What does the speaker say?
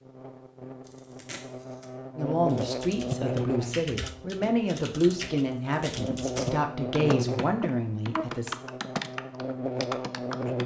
Along the streets of the Blue City, where many of the blue-skinned inhabitants stop to gaze wonderingly at the